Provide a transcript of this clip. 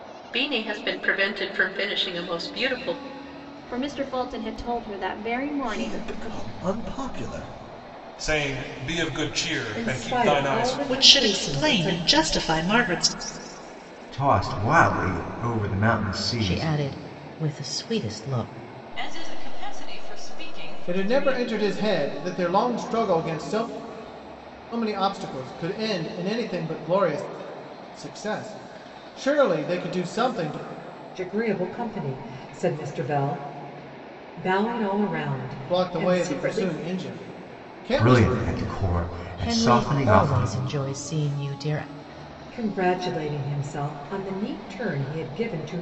Beanie has been prevented from finishing a most beautiful... For Mr. Fulton had told her that very morning... He had become unpopular. Saying, be of good cheer and keep thine eyes... Which should explain and justify Margaret's... Tossed wildly over the mountain seas. She added, with the sweetest look. As is a capacity for speaking... It had never entered his head that their long struggle against so many obstacles could end in anything but glorious success. Surely they could do something to... Agreeable company, said Mr. Bell, bowing all around. Block the way of the pursuing engine. Brilliant at the core and softening off. Henry always enjoys seeing you, dear. Congratulating himself on the neat turn he had given to